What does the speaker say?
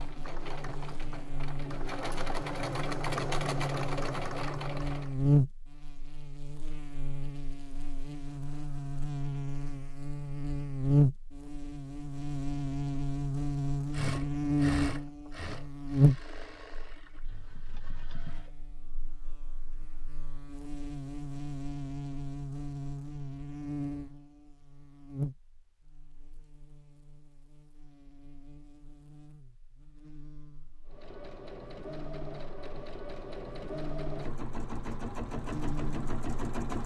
(no speech)